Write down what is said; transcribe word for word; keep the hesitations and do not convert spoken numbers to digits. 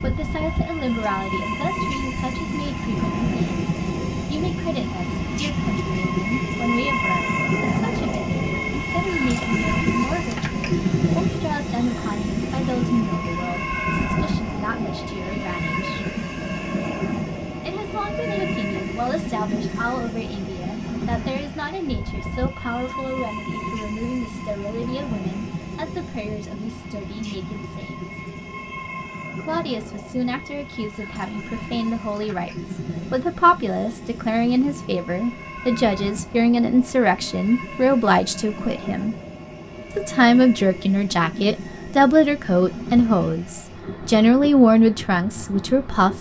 but the size and liberality of thus treating such as may frequent your lands. You may credit us, dear countrywoman, when we aver, that such of it, instead of making you more virtuous, only draws down upon you, by those who know the world, suspicions not much to your advantage. It has long been an opinion, well established all over India, that there is not in nature so powerful a remedy for removing the sterility of women as the prayers of these sturdy, naked saints. Claudius was soon after accused of having profaned the holy rites, but the populace declaring in his favor, the judges, fearing an insurrection, were obliged to acquit him. It was a time of jerkin or jacket, doublet or coat, and hose, generally worn with trunks which were puffed